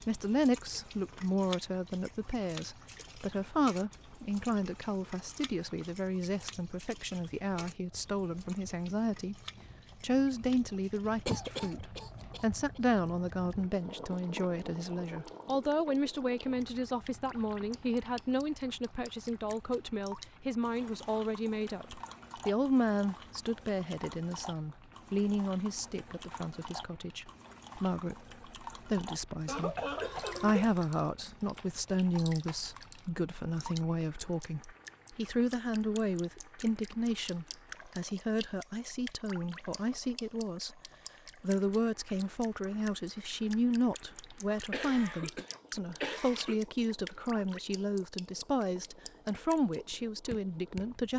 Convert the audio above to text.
Mr. Lennox looked more at her than at the pears, but her father, inclined to cull fastidiously the very zest and perfection of the hour he had stolen from his anxiety, chose daintily the ripest fruit, and sat down on the garden bench to enjoy it at his leisure. Although when Mr. Wakem entered his office that morning he had had no intention of purchasing Dorlcote Mill, his mind was already made up. The old man stood bareheaded in the sun, leaning on his stick at the front of his cottage. "Margaret, don't despise me. I have a heart, notwithstanding all this good-for-nothing way of talking." He threw the hand away with indignation as he heard her icy tone, for icy it was, though the words came faltering out as if she knew not where to find them. Falsely accused of a crime that she loathed and despised, and from which she was too indignant to